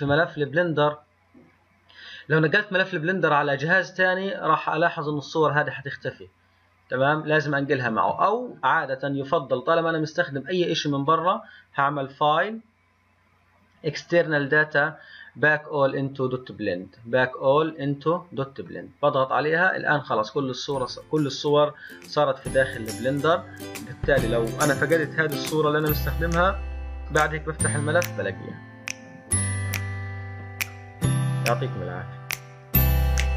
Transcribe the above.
في ملف البلندر. لو نقلت ملف البلندر على جهاز ثاني راح الاحظ ان الصور هذه حتختفي. تمام، لازم انقلها معه، او عادة يفضل طالما انا مستخدم اي شيء من برا هعمل فايل external data back all into .blend بضغط عليها. الان خلاص كل الصور صارت في داخل البلندر. بالتالي لو انا فقدت هذه الصورة اللي انا مستخدمها بعد هيك بفتح الملف بلاقيها. يعطيكم العافية.